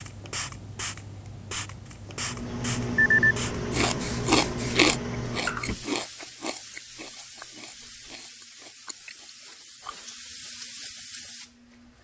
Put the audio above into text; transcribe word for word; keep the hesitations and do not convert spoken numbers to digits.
(no speech)